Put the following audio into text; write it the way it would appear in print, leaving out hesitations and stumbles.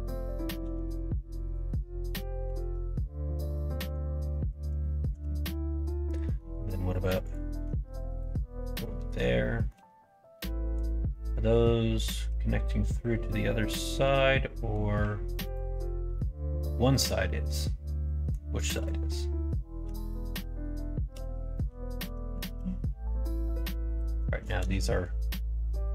And then what about there? Are those connecting through to the other side, or one side is? Which side is? Right now these are